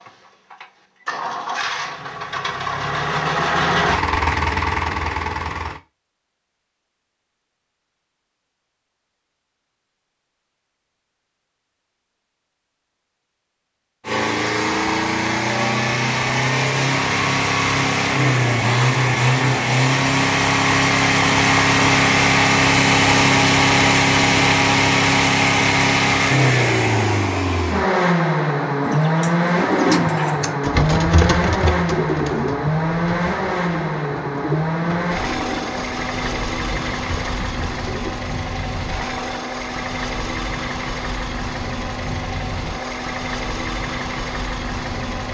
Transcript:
(no speech)